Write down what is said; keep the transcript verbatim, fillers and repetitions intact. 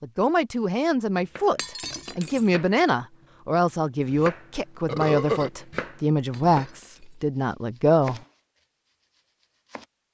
Let go my two hands and my foot, and give me a banana, or else I'll give you a kick with my other foot." The image of wax did not let go.